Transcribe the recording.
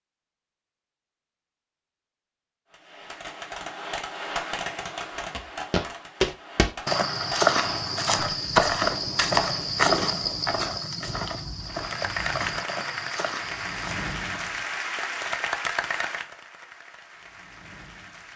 (no speech)